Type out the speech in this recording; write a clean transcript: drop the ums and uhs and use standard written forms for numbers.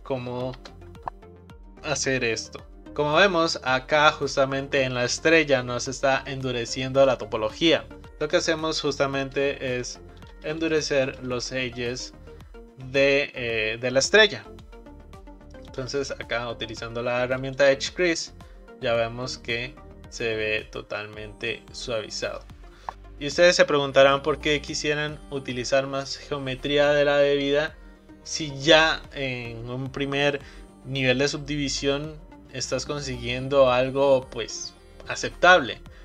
cómo hacer esto. Como vemos acá justamente en la estrella nos está endureciendo la topología. Lo que hacemos justamente es endurecer los edges de la estrella. Entonces acá utilizando la herramienta Edge Crease ya vemos que se ve totalmente suavizado. Y ustedes se preguntarán por qué quisieran utilizar más geometría de la debida si ya en un primer nivel de subdivisión estás consiguiendo algo pues aceptable.